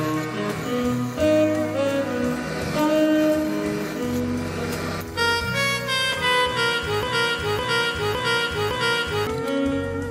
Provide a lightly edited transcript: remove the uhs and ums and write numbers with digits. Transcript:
(no speech)